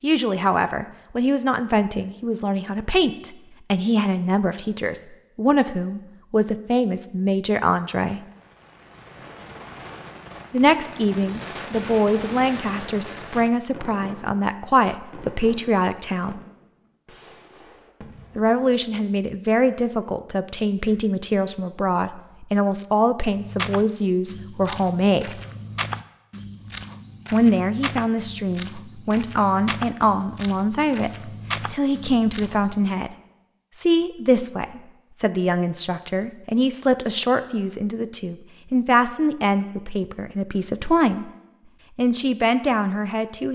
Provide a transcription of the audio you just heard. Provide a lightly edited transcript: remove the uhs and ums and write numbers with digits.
Usually, however, when he was not inventing, he was learning how to paint, and he had a number of teachers, one of whom was the famous Major André. The next evening, the boys of Lancaster sprang a surprise on that quiet but patriotic town. The Revolution had made it very difficult to obtain painting materials from abroad, and almost all the paints the boys used were homemade. When there, he found the stream, went on and on alongside of it, till he came to the fountainhead. "See, this way," said the young instructor, and he slipped a short fuse into the tube and fastened the end with paper and a piece of twine. And she bent down her head to